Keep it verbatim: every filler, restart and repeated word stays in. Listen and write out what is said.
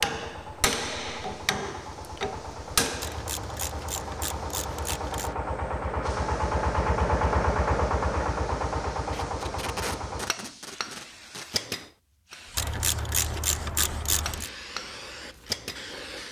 (no speech)